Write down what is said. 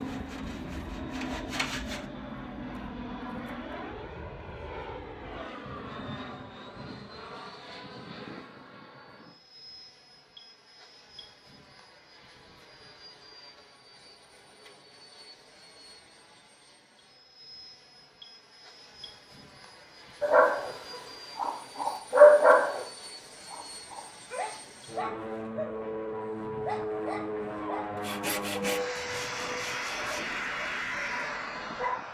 (no speech)